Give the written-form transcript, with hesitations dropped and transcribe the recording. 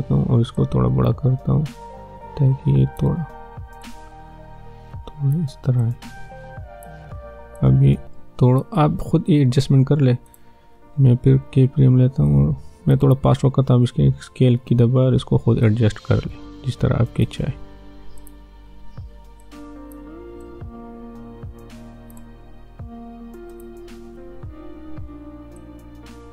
लेता हूँ और इसको थोड़ा बड़ा करता हूँ ताकि ये थोड़ा इस तरह है। अभी थोड़ा आप खुद ही एडजस्टमेंट कर ले। मैं फिर के फ्रेम लेता हूँ और मैं थोड़ा पास वक्त आप इसके स्केल की दबा और इसको खुद एडजस्ट कर ले जिस तरह आपकी इच्छा है।